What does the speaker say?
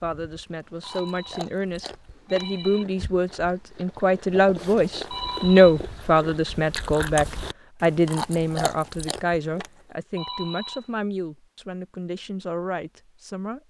Father De Smet was so much in earnest that he boomed these words out in quite a loud voice. "No," Father De Smet called back. "I didn't name her after the Kaiser. I think too much of my mule when the conditions are right. Summer